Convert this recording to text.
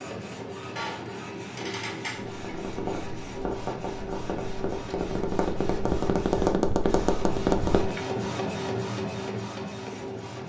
(no speech)